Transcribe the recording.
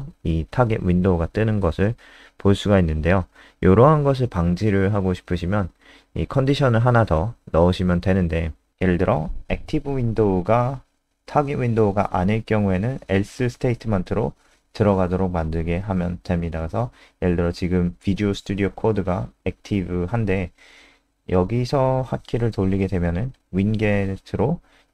이 타겟 윈도우가 뜨는 것을 볼 수가 있는데요. 이러한 것을 방지를 하고 싶으시면 이 컨디션을 하나 더 넣으시면 되는데, 예를 들어 액티브 윈도우가 타겟 윈도우가 아닐 경우에는 else 스테이트먼트로 들어가도록 만들게 하면 됩니다. 그래서 예를 들어 지금 비주얼 스튜디오 코드가 액티브한데 여기서 핫키를 돌리게 되면은 윈겟으로